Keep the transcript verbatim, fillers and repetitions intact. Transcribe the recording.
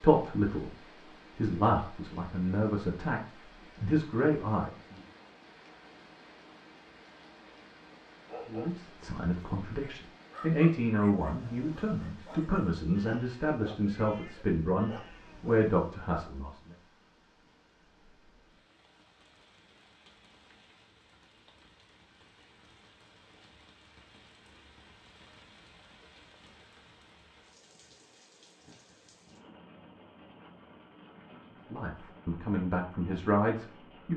stopped a little. His laugh was like a nervous attack, and his grey eyes was a sign of contradiction. In eighteen oh one, he returned to Pirmesens and established himself at Spinbronn, where Doctor Hasselnos lived. Life, and coming back from his rides,